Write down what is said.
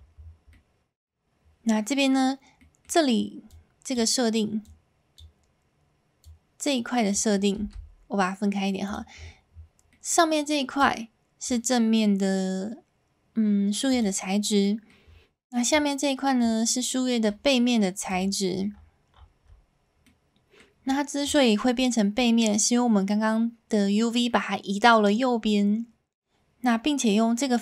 那这边呢，这里这个设定，这一块的设定，我把它分开一点哈。上面这一块是正面的，树叶的材质。那下面这一块呢，是树叶的背面的材质。那它之所以会变成背面，是因为我们刚刚的 UV 把它移到了右边，那并且用这个